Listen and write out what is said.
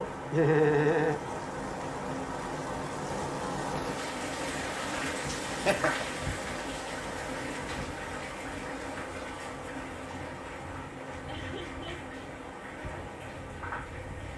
(no speech)